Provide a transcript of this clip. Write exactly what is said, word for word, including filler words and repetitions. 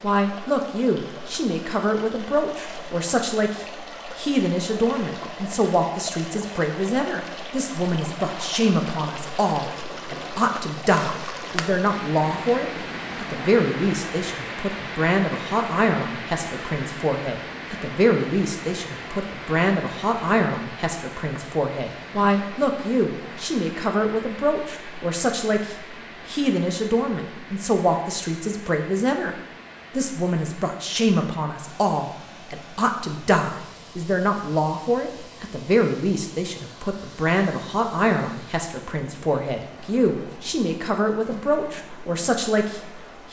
Why, look you, she may cover it with a brooch, or such like heathenish adornment, and so walk the streets as brave as ever. This woman has brought shame upon us all, and ought to die. Is there not law for it? At the very least they should have put the brand of a hot iron on Hester Prynne's forehead. At the very least they should have put the brand of a hot iron on Hester Prynne's forehead. Why, look you, she may cover it with a brooch, or such like heathenish adornment, and so walk the streets as brave as ever. This woman has brought shame upon us all, and ought to die. Is there not law for it? At the very least they should have put the brand of a hot iron on Hester Prynne's forehead. You, she may cover it with a brooch, or such like